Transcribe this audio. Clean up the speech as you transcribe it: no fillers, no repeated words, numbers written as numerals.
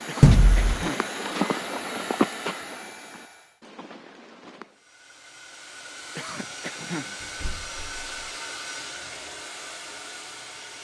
(no speech)